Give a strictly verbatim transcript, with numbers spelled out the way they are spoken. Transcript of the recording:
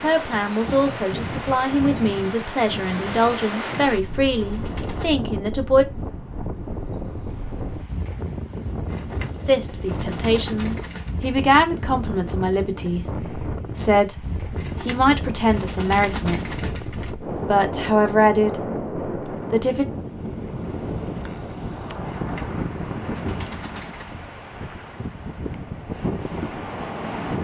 Her plan was also to supply him with means of pleasure and indulgence very freely, thinking that a boy resist these temptations. He began with compliments on my liberty, said he might pretend to some merit in it, but however added that if it